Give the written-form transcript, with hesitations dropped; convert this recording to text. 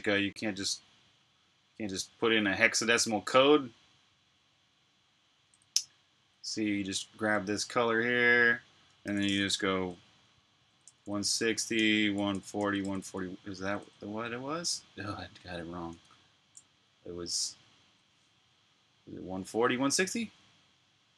you can't just put in a hexadecimal code. See, you just grab this color here, and then you just go 160, 140, 140. Is that what it was? Oh, I got it wrong. It was 140, 160?